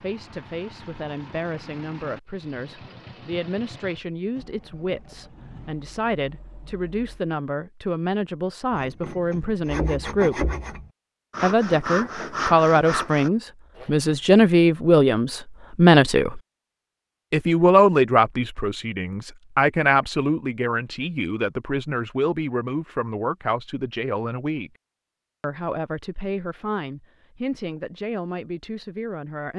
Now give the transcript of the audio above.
Face to face with an embarrassing number of prisoners, the administration used its wits and decided to reduce the number to a manageable size before imprisoning this group. Eva Decker, Colorado Springs. Mrs. Genevieve Williams, Manitou. If you will only drop these proceedings, I can absolutely guarantee you that the prisoners will be removed from the workhouse to the jail in a week. However, to pay her fine, hinting that jail might be too severe on her